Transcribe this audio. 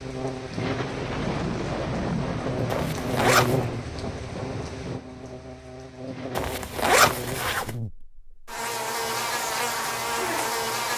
(no speech)